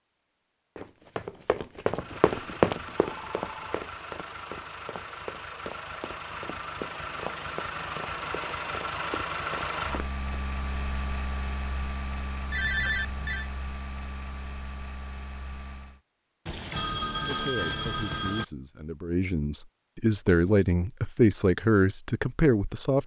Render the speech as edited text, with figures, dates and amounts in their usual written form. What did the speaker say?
Of his bruises and abrasions. Is there lighting a face like hers to compare with the soft